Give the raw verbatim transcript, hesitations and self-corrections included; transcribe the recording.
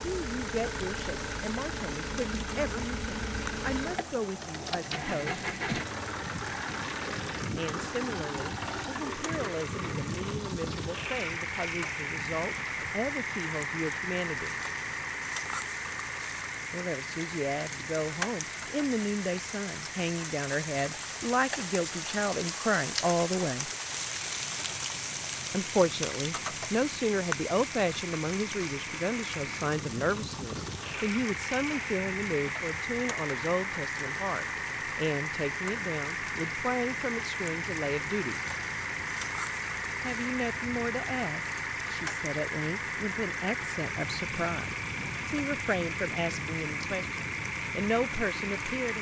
Do you get your shape? And march on as quick as ever you can. I must go with you, I suppose. And similarly, if imperialism is a mean and miserable thing because it is the result of a keyhole view of humanity. Whatever, Susie had to go home in the noonday sun, hanging down her head like a guilty child and crying all the way. Unfortunately, no sooner had the old-fashioned among his readers begun to show signs of nervousness than he would suddenly feel in the mood for a tune on his Old Testament harp, and, taking it down, would twang from its strings a lay of duty. "Have you nothing more to ask?" she said at length, with an accent of surprise. He refrained from asking any questions, and no person appeared